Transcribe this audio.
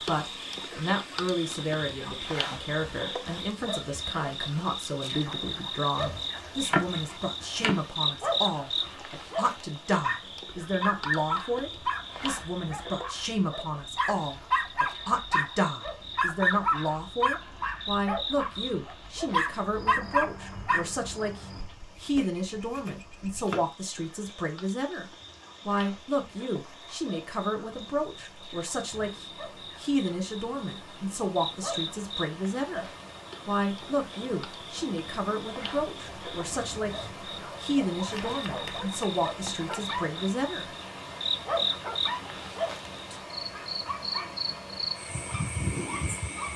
But in that early severity of the Puritan character, an inference of this kind could not so indubitably be drawn. This woman has brought shame upon us all, and ought to die. Is there not law for it? This woman has brought shame upon us all, and ought to die. Is there not law for it? Why, look you, she may cover it with a brooch, or such like heathenish adornment, and so walk the streets as brave as ever. Why, look you, she may cover it with a brooch, or such like heathenish adornment, and so walk the streets as brave as ever. Why, look you, she may cover it with a brooch, or such like heathenish adornment, and so walk the streets as brave as ever.